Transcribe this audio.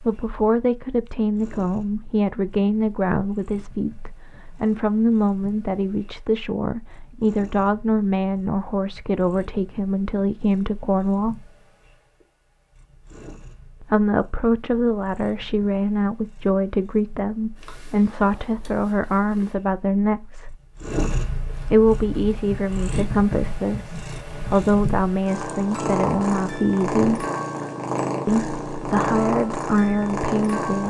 But before they could obtain the comb, he had regained the ground with his feet, and from the moment that he reached the shore, neither dog nor man nor horse could overtake him until he came to Cornwall. On the approach of the latter, she ran out with joy to greet them, and sought to throw her arms about their necks. "It will be easy for me to compass this, although thou mayest think that it will not be easy. The hired iron pains thee,